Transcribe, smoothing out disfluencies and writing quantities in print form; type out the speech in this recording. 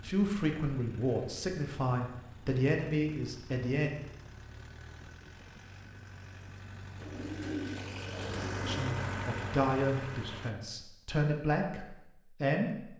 Too frequent rewards signify that the enemy is at the end. Of dire distress. Turn it black and